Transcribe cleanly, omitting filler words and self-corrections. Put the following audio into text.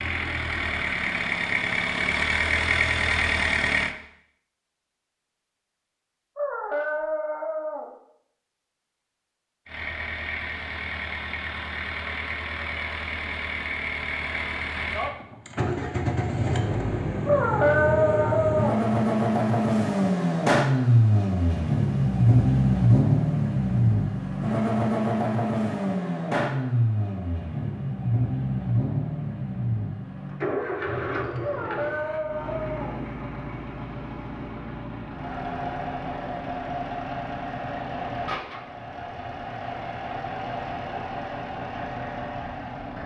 (no speech)